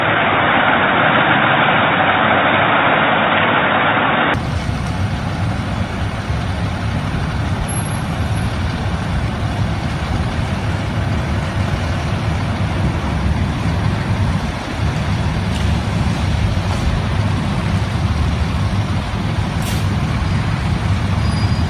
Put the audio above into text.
(no speech)